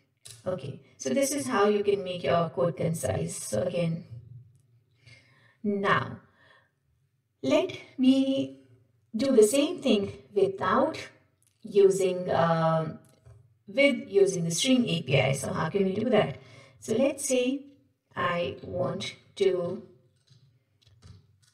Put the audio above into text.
Okay, so this is how you can make your code concise. So again, now let me do the same thing without using the Stream API. So how can we do that? So let's say I want to